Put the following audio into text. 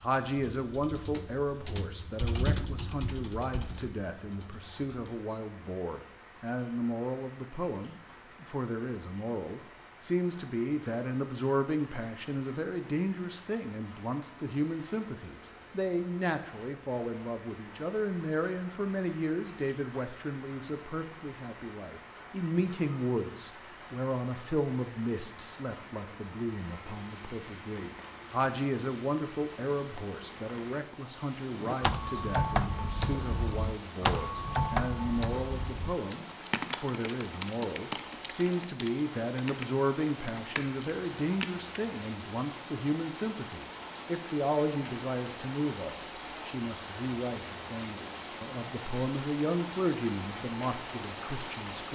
Haji is a wonderful Arab horse that a reckless hunter rides to death in the pursuit of a wild boar. And the moral of the poem, for there is a moral, seems to be that an absorbing passion is a very dangerous thing and blunts the human sympathies. They naturally fall in love with each other and marry, and for many years David Westren leads a perfectly happy life in Meeting Woods, whereon a film of mist slept like the bloom upon the purple grape. Haji is a wonderful Arab horse that a reckless hunter rides to death in the pursuit of a wild boar. And the moral of the poem, for there is a moral, seems to be that an absorbing passion is a very dangerous thing and blunts the human sympathies. If theology desires to move us, she must rewrite the language of the poem as a young clergyman at the muscular Christian school.